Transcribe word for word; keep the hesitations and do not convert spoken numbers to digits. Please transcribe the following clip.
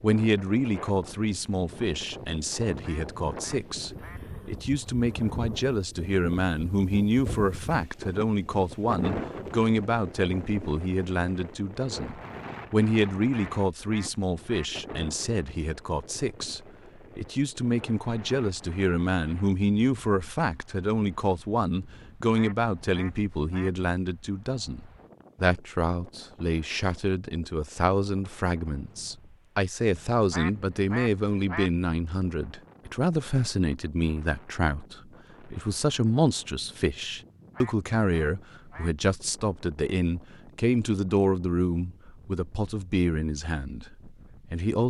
When he had really caught three small fish and said he had caught six, it used to make him quite jealous to hear a man whom he knew for a fact had only caught one going about telling people he had landed two dozen. When he had really caught three small fish and said he had caught six, it used to make him quite jealous to hear a man whom he knew for a fact had only caught one going about telling people he had landed two dozen. That trout lay shattered into a thousand fragments. I say a thousand, but they may have only been nine hundred. It rather fascinated me, that trout. It was such a monstrous fish. The local carrier, who had just stopped at the inn, came to the door of the room with a pot of beer in his hand. And he also